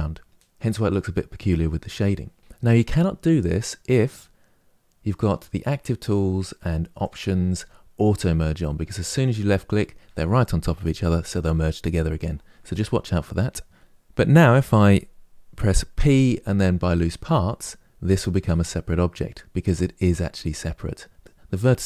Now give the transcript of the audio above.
hence why it looks a bit peculiar with the shading. Now you cannot do this if you've got the active tools and options auto merge on, because as soon as you left click, they're right on top of each other, so they'll merge together again. So just watch out for that. But now if I press P and then by loose parts, this will become a separate object because it is actually separate. The vertices